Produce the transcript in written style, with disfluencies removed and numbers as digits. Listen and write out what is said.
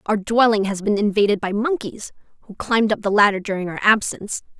Our dwelling has been invaded by monkeys, who climbed up the ladder during our absence.